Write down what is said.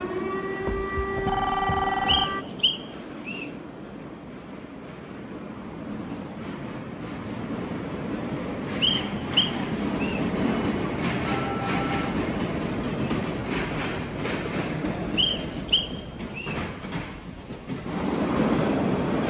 (no speech)